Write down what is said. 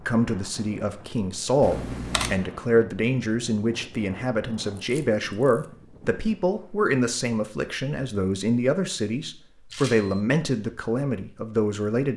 come to the city of King Saul, and declared the dangers in which the inhabitants of Jabesh were. The people were in the same affliction as those in the other cities, for they lamented the calamity of those related